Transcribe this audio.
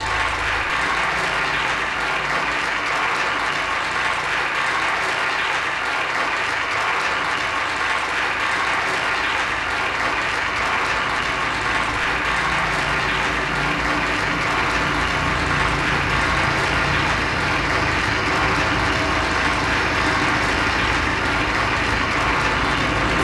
(no speech)